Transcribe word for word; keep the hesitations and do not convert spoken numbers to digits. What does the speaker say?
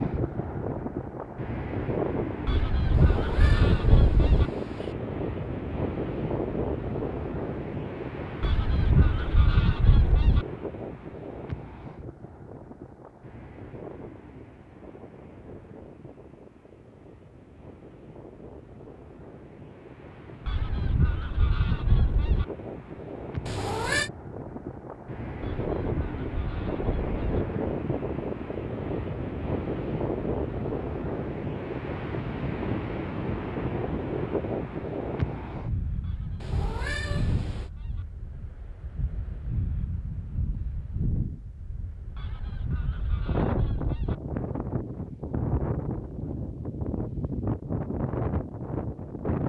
(no speech)